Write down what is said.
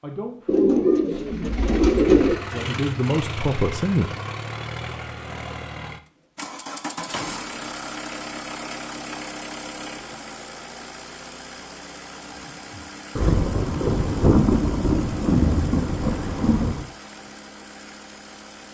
I don't feel that it is the most proper singing.